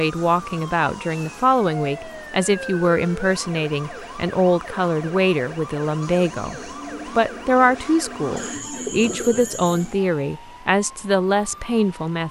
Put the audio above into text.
walking about during the following week as if you were impersonating an old colored waiter with the lumbago. But there are two schools, each with its own theory as to the less painful method.